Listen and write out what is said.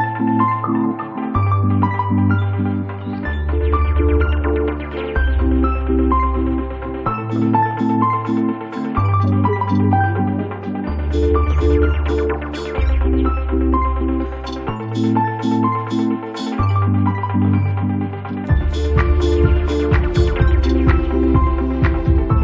(no speech)